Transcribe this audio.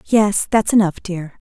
Yes, that's enough, dear.